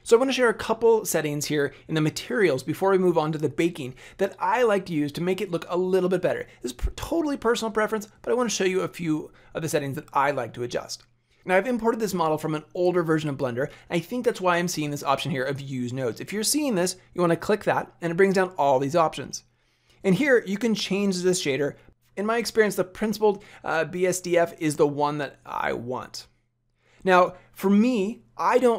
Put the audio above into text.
So I want to share a couple settings here in the materials before we move on to the baking that I like to use to make it look a little bit better. This is totally personal preference, but I want to show you a few of the settings that I like to adjust. Now I've imported this model from an older version of Blender. I think that's why I'm seeing this option here of use nodes. If you're seeing this, you want to click that and it brings down all these options. And here you can change this shader. In my experience, the principled BSDF is the one that I want. Now, for me, I don't